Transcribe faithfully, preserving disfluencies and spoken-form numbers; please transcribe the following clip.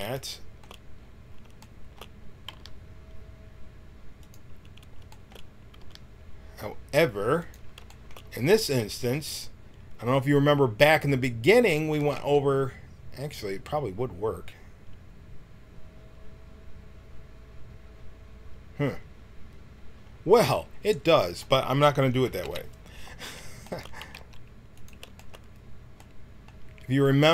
that. However, in this instance, I don't know if you remember back in the beginning, we went over, actually it probably would work. Hmm. Well, it does, but I'm not going to do it that way. If you remember,